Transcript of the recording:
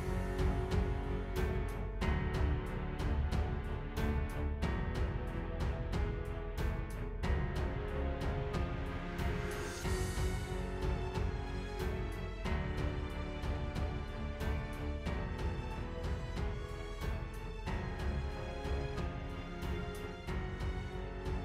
(no speech)